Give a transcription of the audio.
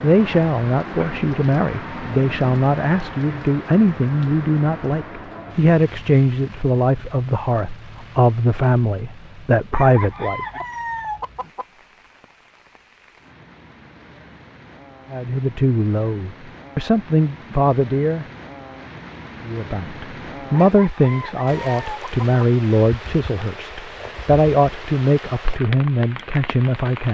They shall not force you to marry. They shall not ask you to do anything you do not like. He had exchanged it for the life of the hearth, of the family, that private life. Had hitherto loathed. There's something, Father dear, you about. Mother thinks I ought to marry Lord Chislehurst, that I ought to make up to him and catch him if I can.